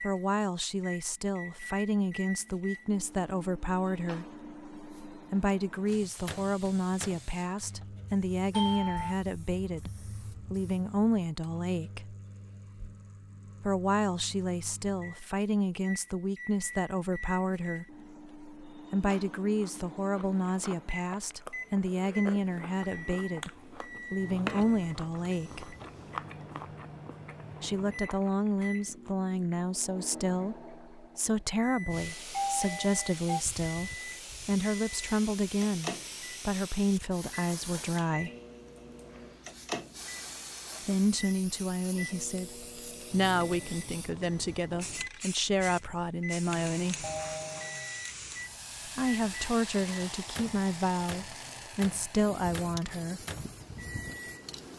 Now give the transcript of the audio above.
For a while she lay still, fighting against the weakness that overpowered her. And by degrees the horrible nausea passed, and the agony in her head abated, leaving only a dull ache. For a while she lay still, fighting against the weakness that overpowered her. And by degrees the horrible nausea passed, and the agony in her head abated, leaving only a dull ache. She looked at the long limbs lying now so still, so terribly, suggestively still, and her lips trembled again, but her pain-filled eyes were dry. Then, turning to Ione, he said, "Now we can think of them together and share our pride in them, Ione. I have tortured her to keep my vow, and still I want her.